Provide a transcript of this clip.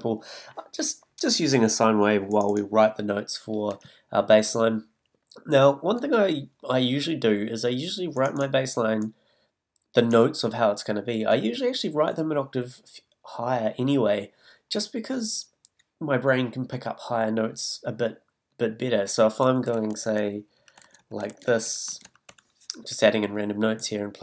just using a sine wave while we write the notes for our bass line. Now, one thing I usually do is I usually write my bass line, the notes of how it's going to be. I usually actually write them an octave higher anyway, just because my brain can pick up higher notes a bit better. So if I'm going, say, like this, just adding in random notes here and